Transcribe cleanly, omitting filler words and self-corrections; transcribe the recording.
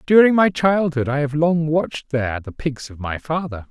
During my childhood I have long watched there the pigs of my father.